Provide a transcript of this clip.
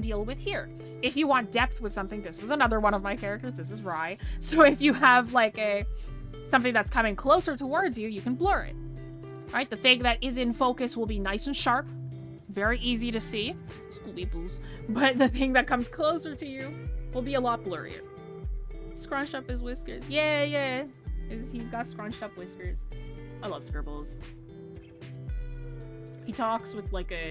deal with here. If you want depth with something, this is another one of my characters. This is Rye. So if you have like something that's coming closer towards you, you can blur it. All right, the thing that is in focus will be nice and sharp. Very easy to see. Scooby-Boos. But the thing that comes closer to you will be a lot blurrier. Scrunch up his whiskers. Yeah. He's got scrunched up whiskers. I love Scribbles. He talks with like a